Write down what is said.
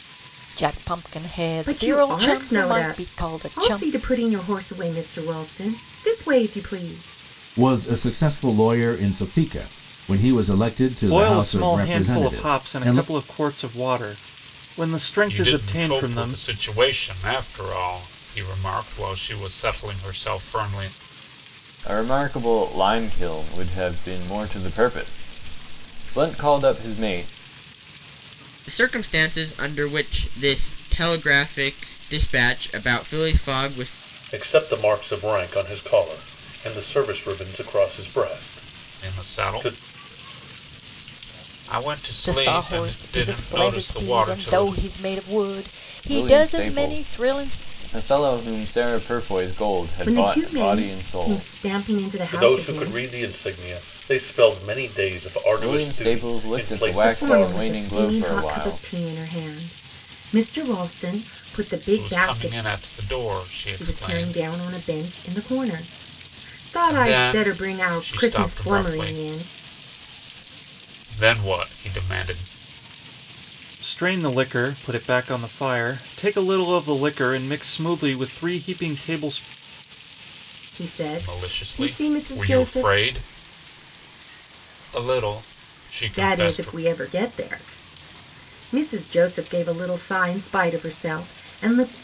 Jack Pumpkinhead's feral chum might be called a chump. I'll see to putting your horse away, Mr. Ralston. This way, if you please. Was a successful lawyer in Topeka when he was elected to the House of Representatives. Boil a small handful of hops in a couple of quarts of water. When the strength is obtained from them... You didn't cope with the situation, after all, he remarked while she was settling herself firmly. A remarkable lime kiln would have been more to the purpose. Blunt called up his mate. The circumstances under which this telegraphic dispatch about Phileas Fogg was... Except the marks of rank on his collar and the service ribbons across his breast. In the saddle? I went to sleep and didn't notice the water till... Though he's made of wood, he does as many thrilling... A fellow whom Sarah Purfoy's gold had bought body and soul. Stamping into the house. For those who could read the insignia, they spelled many days of arduous study. Staples looked at the wax and waning glow for a while. Cup of tea in her hand. Mr. Ralston put the big basket coming in at the door, she explained. He was carrying down on a bench in the corner. Thought I'd better bring our Christmas flummery in. Then what? He demanded. Strain the liquor, put it back on the fire, take a little of the liquor and mix smoothly with 3 heaping tablespoons, he said. Maliciously. You see, Mrs. Were Joseph? You afraid? A little, she confessed. That is, if we ever get there. Mrs. Joseph gave a little sigh in spite of herself, and looked